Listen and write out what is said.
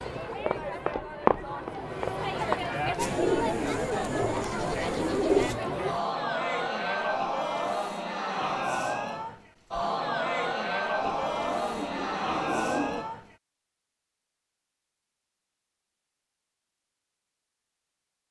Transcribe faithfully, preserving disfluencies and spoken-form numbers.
(no speech)